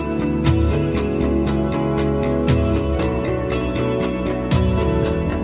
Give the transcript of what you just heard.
(no speech)